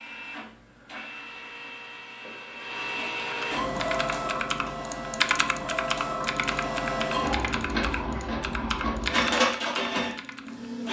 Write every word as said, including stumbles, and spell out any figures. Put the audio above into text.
(no speech)